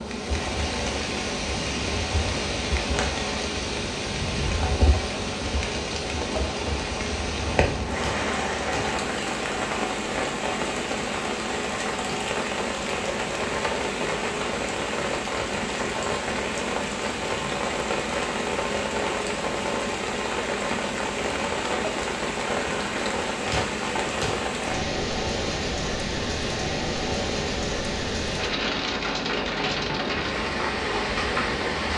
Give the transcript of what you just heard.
(no speech)